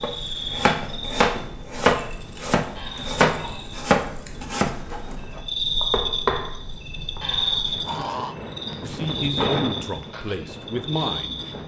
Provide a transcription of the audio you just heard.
See his own trunk placed with mine.